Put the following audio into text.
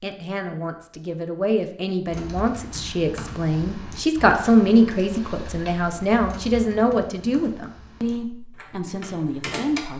"Aunt Hannah wants to give it away if anybody wants it," she explained. "She's got so many crazy quilts in the house now she doesn't know what to do with them." And since only a thin part